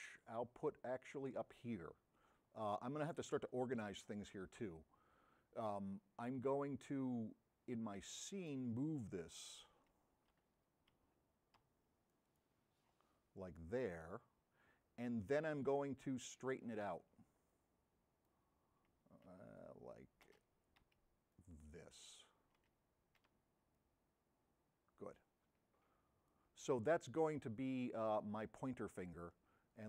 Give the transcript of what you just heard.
I'll put actually up here. I'm going to have to start to organize things here too. I'm going to, in my scene, move this like there, and then I'm going to straighten it out like this. Good. So that's going to be my pointer finger. And